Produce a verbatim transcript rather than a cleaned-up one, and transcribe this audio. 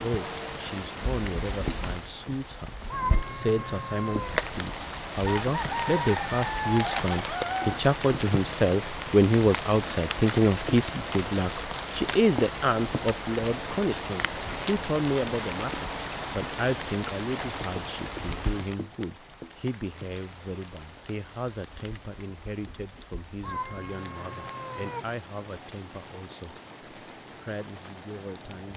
Oh, she's on your riverside sweetheart, said Sir Simon tersely. However, let the past rule stand. He chuckled to himself when he was outside thinking of his good luck. She is the aunt of Lord Coniston, who told me about the matter, but I think a little hardship will do him good. He behaved very bad. He has a temper inherited from his Italian mother, and I have a temper also, cried Missus Gilroy, turning